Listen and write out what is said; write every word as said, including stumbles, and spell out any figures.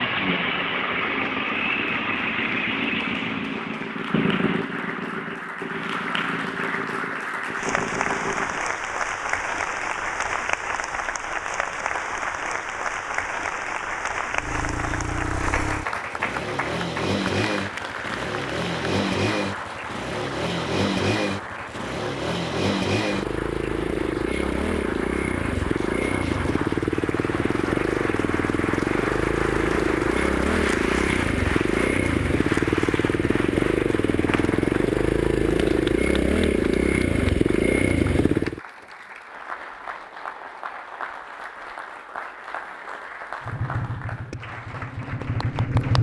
(no speech)